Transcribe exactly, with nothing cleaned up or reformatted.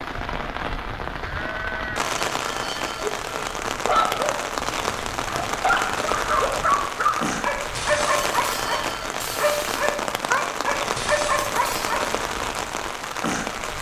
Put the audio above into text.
(no speech)